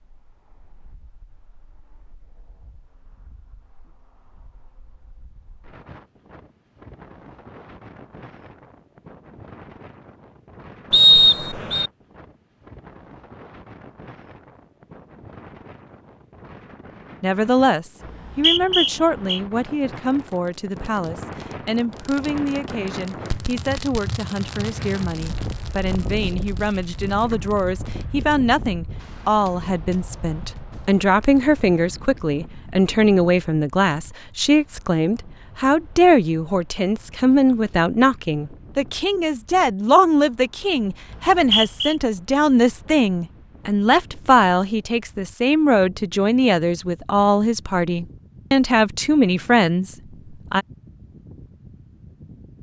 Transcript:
Nevertheless, he remembered shortly what he had come for to the palace, and improving the occasion, he set to work to hunt for his dear money. But in vain he rummaged in all the drawers. He found nothing. All had been spent. And dropping her fingers quickly and turning away from the glass, she exclaimed, "How dare you, Hortense, come in without knocking? The king is dead! Long live the king! Heaven has sent us down this thing!" And left file, he takes the same road to join the others with all his party. And have too many friends.